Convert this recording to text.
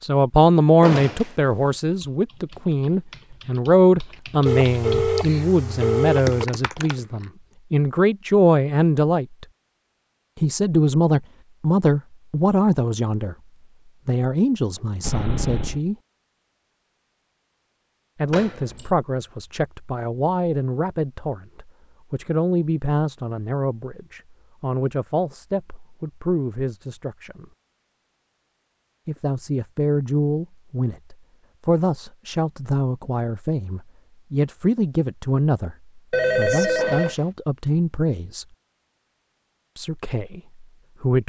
So upon the morn they took their horses with the queen, and rode amain in woods and meadows as it pleased them, in great joy and delight. He said to his mother, "Mother, what are those yonder?" "They are angels, my son," said she. At length his progress was checked by a wide and rapid torrent, which could only be passed on a narrow bridge, on which a false step would prove his destruction. "If thou see a fair jewel, win it, for thus shalt thou acquire fame, yet freely give it to another, for thus thou shalt obtain praise." Sir Kay, who had